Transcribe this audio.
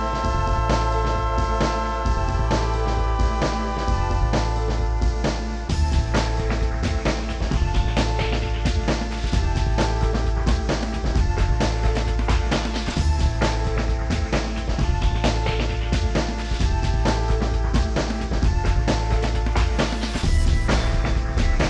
(no speech)